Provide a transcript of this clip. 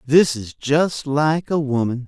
This is just like a woman.